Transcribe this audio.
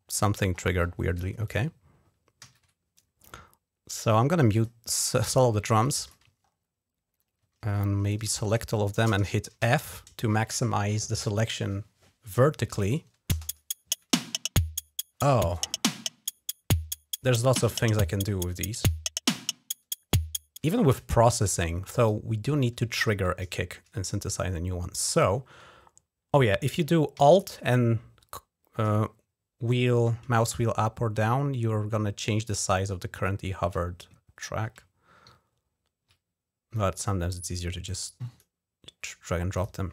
something triggered weirdly. Okay. So I'm gonna mute solo the drums and maybe select all of them and hit F to maximize the selection vertically. Oh, there's lots of things I can do with these. Even with processing, though, we do need to trigger a kick and synthesize a new one. So, oh yeah, if you do Alt and mouse wheel up or down, you're gonna change the size of the currently hovered track. But sometimes it's easier to just drag and drop them.